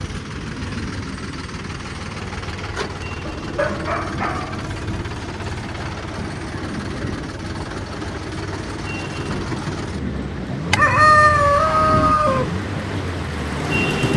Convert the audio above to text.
(no speech)